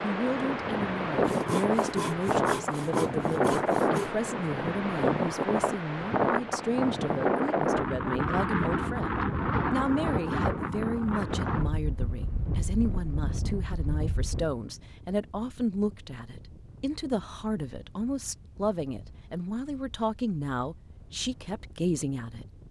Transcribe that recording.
Bewildered and annoyed, Mary stood motionless in the middle of the room, and presently heard a man whose voice seemed not quite strange to her greet Mr. Redmain like an old friend. Now Mary had very much admired the ring, as anyone must who had an eye for stones, and had often looked at it, into the heart of it, almost loving it, and while they were talking now, she kept gazing at it.